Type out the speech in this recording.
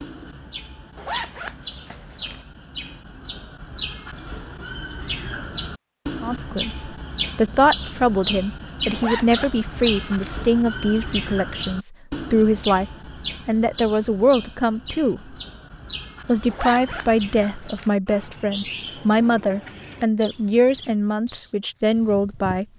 consequence. The thought troubled him that he would never be free from the sting of these recollections through his life, and that there was a world to come too. Was deprived by death of my best friend, my mother, and the years and months which then rolled by